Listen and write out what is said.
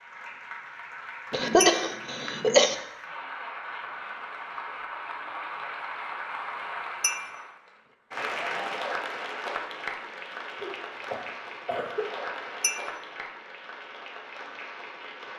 (no speech)